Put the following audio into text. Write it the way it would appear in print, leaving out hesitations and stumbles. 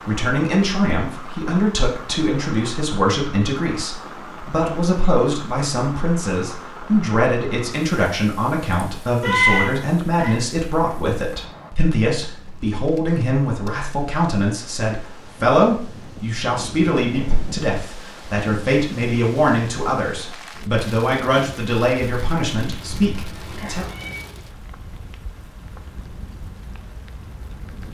Returning in triumph, he undertook to introduce his worship into Greece, but was opposed by some princes who dreaded its introduction on account of the disorders and madness it brought with it. Pentheus, beholding him with wrathful countenance, said, "Fellow, you shall speedily be put to death, that your fate may be a warning to others. But though I grudge the delay of your punishment, speak, tell."